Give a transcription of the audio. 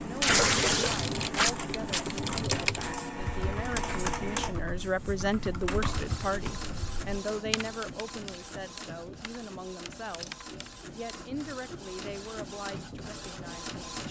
No one was surprised altogether to reveal the fact that the American commissioners represented the worsted party, and though they never openly said so, even among themselves, yet indirectly they were obliged to recognize the position.